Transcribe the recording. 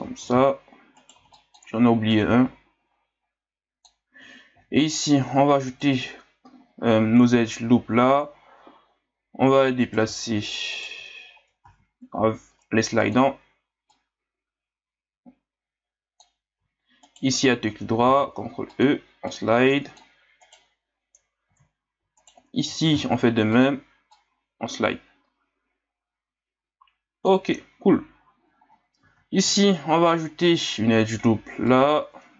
comme ça. J'en ai oublié un. Et ici, on va ajouter nos edge loop là. On va les déplacer en les slidant. Ici, à deux clics droit, CTRL E, on slide. Ici, on fait de même, on slide. Ok, cool. Ici, on va ajouter une edge loop là.